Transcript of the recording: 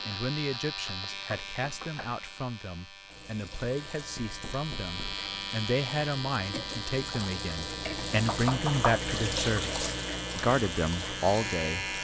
And when the Egyptians had cast them out from them, and the plague had ceased from them, and they had a mind to take them again, and bring them back to their service, guarded them all day,